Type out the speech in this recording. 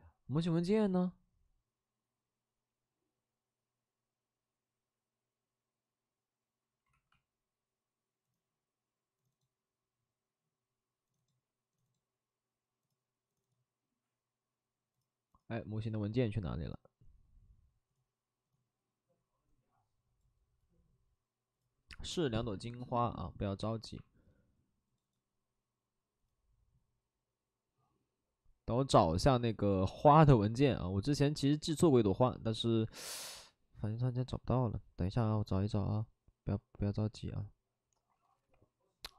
模型文件呢？哎，模型的文件去哪里了？是2朵金花啊，不要着急，等我找一下那个花的文件啊。我之前其实制作过一朵花，但是反正突然间找不到了。等一下啊，我找一找啊，不要着急啊。